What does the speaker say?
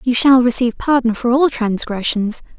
You shall receive pardon for all transgressions,